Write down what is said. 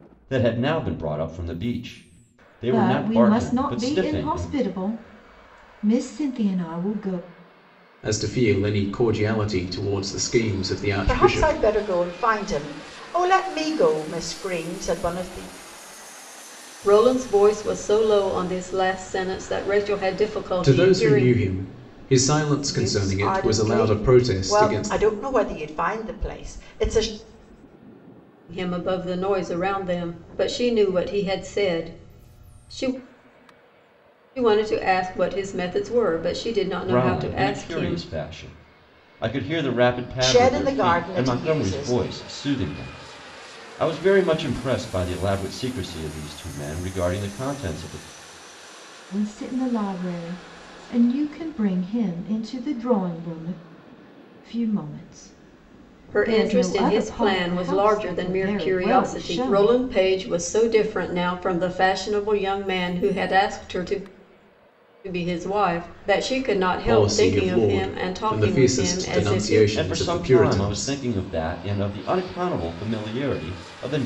that had now been brought up from the beach. They were not barking, but must not be inhospitable. Miss Cynthia and I will go. As to feel any cordiality towards the schemes of the Archbishop. Perhaps I'd better go and find him. Oh, let me go, Miss Green, said one of the... Roland's voice was so low on this last sentence that Rachel had difficulty hearing. To those who knew him, his silence concerning it was a louder protest against... I don't know whether you'd find the place. It's a... him above the noise around them, but she knew what he had said. She wanted to ask what his methods were, but she did not know how to ask him. In a curious fashion. I could hear the rapid pattering of their feet and Montgomery's voice soothing them. I was very much impressed by the elaborate secrecy of these two men regarding the contents of it. We'll sit in the library, and you can bring him into the drawing room a few moments. Her interest in his plan was larger than mere curiosity. Roland Page was so different now from the fashionable young man who had asked her to be his wife, that she could not help thinking of him and talking with him as if... And for some time I was thinking of that and of the unaccountable familiarity of the